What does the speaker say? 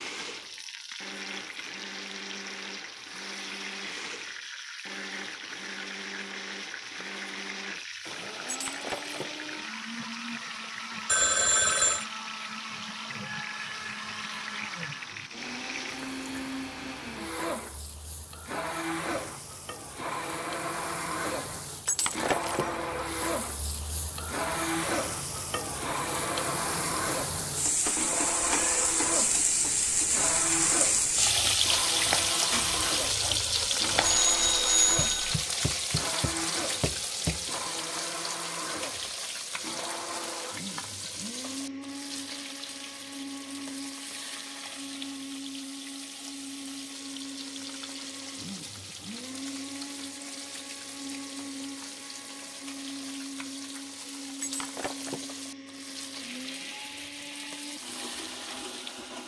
(no speech)